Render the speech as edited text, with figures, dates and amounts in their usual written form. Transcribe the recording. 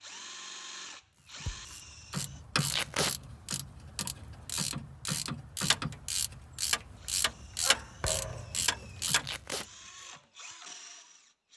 (no speech)